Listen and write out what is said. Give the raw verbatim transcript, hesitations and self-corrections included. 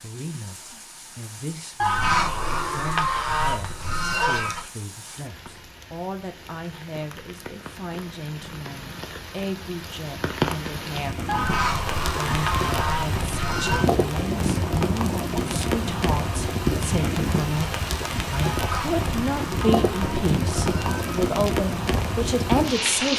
arena, and this means one hour to through the flaps. All that I have is a fine gentleman, a good job, and a haircut. I have such a tremendous number of sweethearts, said the Colonel. I could not be in peace with all them, which had ended so